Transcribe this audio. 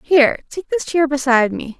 Here, take this chair beside me.